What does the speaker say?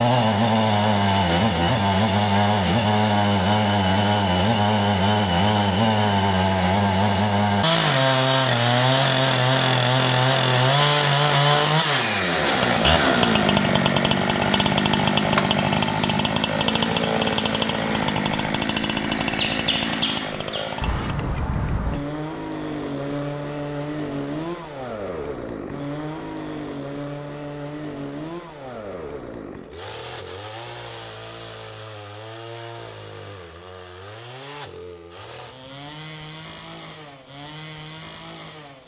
(no speech)